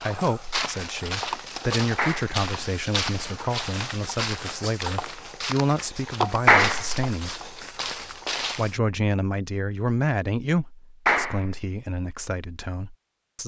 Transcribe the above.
"I hope," said she, "that in your future conversation with Mr. Carton on the subject of slavery, you will not speak of the Bible as sustaining it." "Why, Georgiana, my dear, you're mad, ain't you?" exclaimed he, in an excited tone. Mrs.